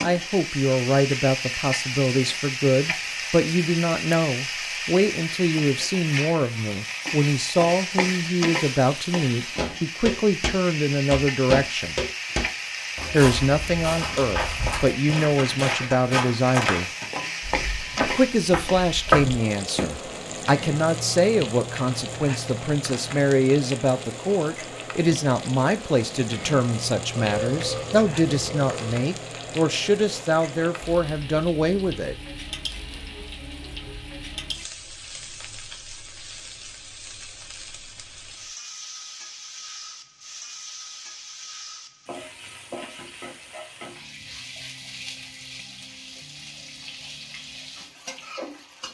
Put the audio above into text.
I hope you are right about the possibilities for good, but you do not know. Wait until you have seen more of me. When he saw whom he was about to meet, he quickly turned in another direction. There is nothing on earth, but you know as much about it as I do. Quick as a flash came the answer. I cannot say of what consequence the Princess Mary is about the court. It is not my place to determine such matters. Thou didst not make, or shouldst thou therefore have done away with it?